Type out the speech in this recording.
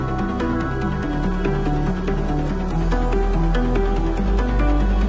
(no speech)